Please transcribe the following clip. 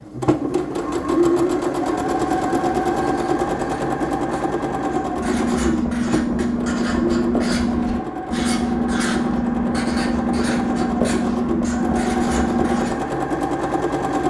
(no speech)